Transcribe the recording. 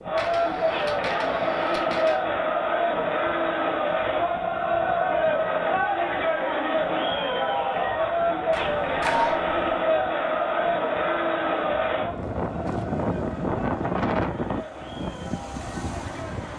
(no speech)